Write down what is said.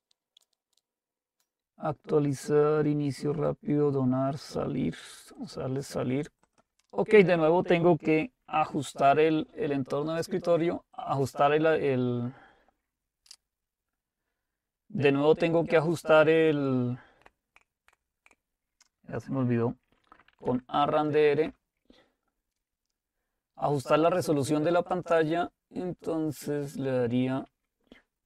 Actualizar, inicio rápido, donar, salir, darle salir. Ok, de nuevo tengo que ajustar el entorno de escritorio, ajustar de nuevo tengo que ajustar ya se me olvidó, con arrandr, ajustar la resolución de la pantalla, entonces le daría